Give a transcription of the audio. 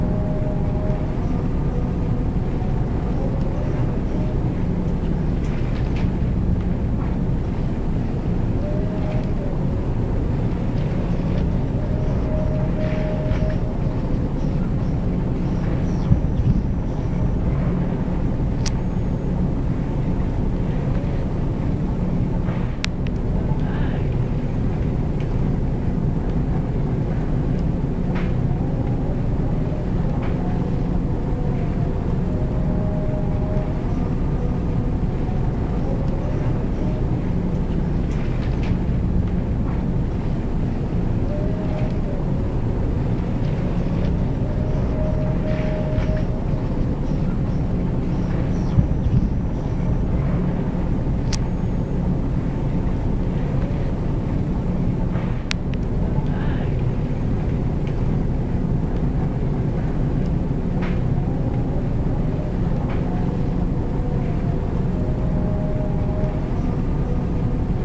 (no speech)